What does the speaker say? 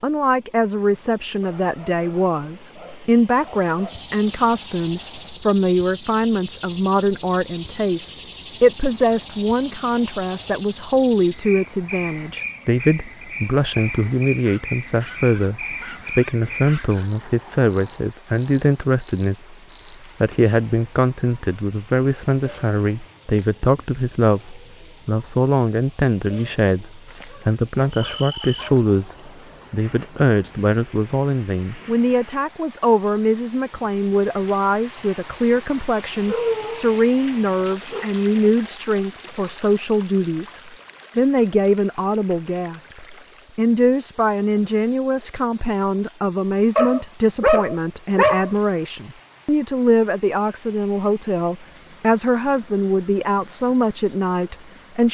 unlike as a reception of that day was, in backgrounds and costumes from the refinements of modern art and taste. It possessed one contrast that was wholly to its advantage. David, blushing to humiliate himself further, spake in a firm tone of his services and disinterestedness, that he had been contented with a very slender salary. David talked of his love so long and tenderly shared, and the planter shrugged his shoulders. David urged, but it was all in vain. When the attack was over, Mrs. McLean would arise with a clear complexion, serene nerves, and renewed strength for social duties. Then they gave an audible gasp, induced by an ingenuous compound of amazement, disappointment, and admiration. She continued to live at the Occidental Hotel, as her husband would be out so much at night, and